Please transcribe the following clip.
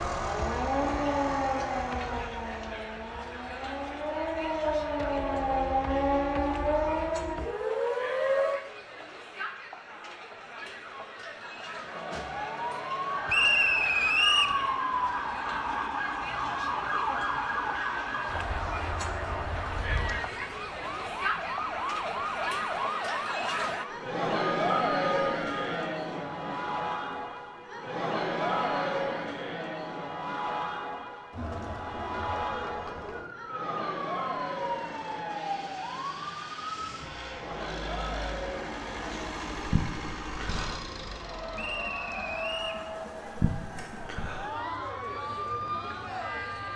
(no speech)